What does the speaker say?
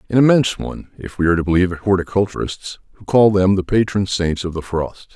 An immense one, if we are to believe horticulturists, who call them the patron saints of the frost.